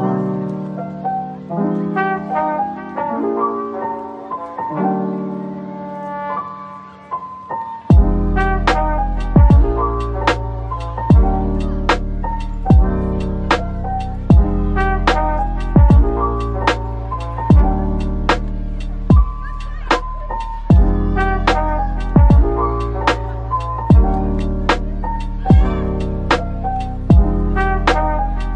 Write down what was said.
(no speech)